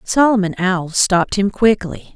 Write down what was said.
Solomon Owl stopped him quickly.